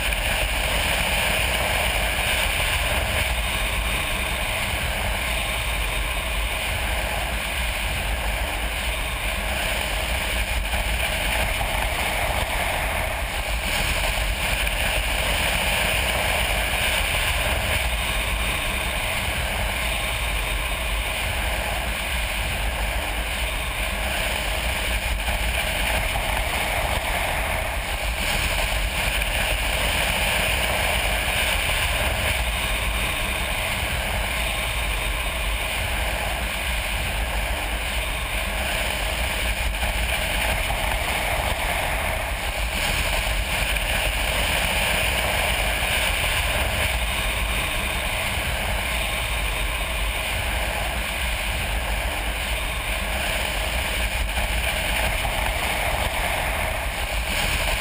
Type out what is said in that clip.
(no speech)